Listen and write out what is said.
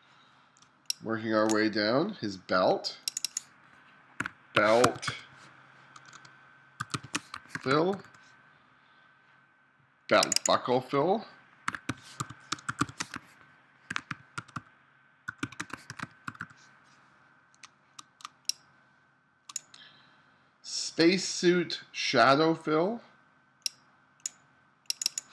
Working our way down, his belt. Belt. Fill. Belt buckle fill. Spacesuit shadow fill.